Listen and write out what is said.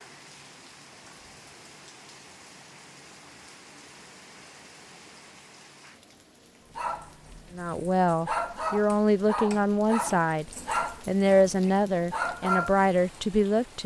Not well. You're only looking on one side, and there is another and a brighter to be looked to.